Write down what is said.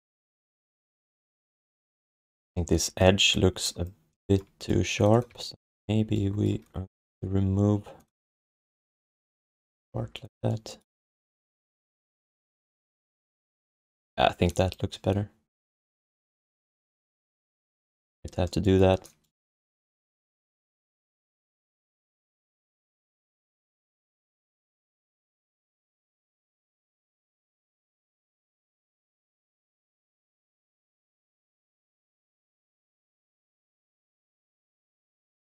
I think this edge looks a bit too sharp, so maybe we are going to remove part like that. I think that looks better. I'd have to do that.